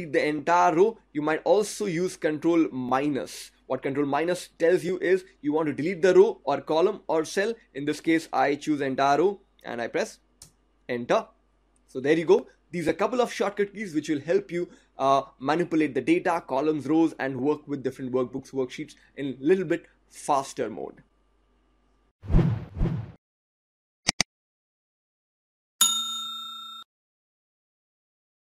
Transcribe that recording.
the entire row, you might also use control minus. What control minus tells you is you want to delete the row or column or cell. In this case, I choose entire row and I press enter. So there you go. These are a couple of shortcut keys which will help you manipulate the data, columns, rows, and work with different workbooks, worksheets in a little bit faster mode.